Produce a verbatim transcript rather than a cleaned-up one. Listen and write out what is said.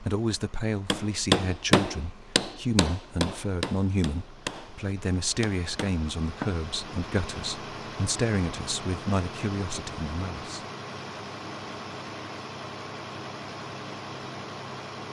and always the pale, fleecy-haired children, human and furred non-human, played their mysterious games on the curbs and gutters, and staring at us with neither curiosity nor malice.